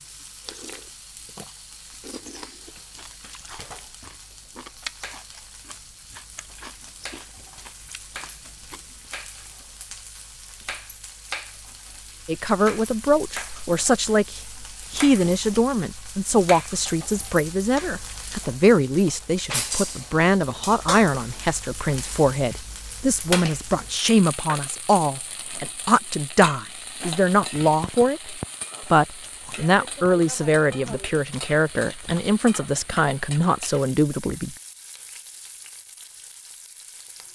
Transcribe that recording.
They cover it with a brooch, or such like heathenish adornment, and so walk the streets as brave as ever. At the very least, they should have put the brand of a hot iron on Hester Prynne's forehead. This woman has brought shame upon us all, and ought to die. Is there not law for it? But, in that early severity of the Puritan character, an inference of this kind could not so indubitably be